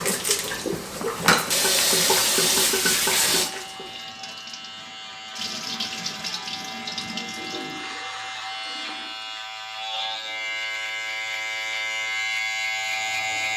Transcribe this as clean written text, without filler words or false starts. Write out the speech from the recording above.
(no speech)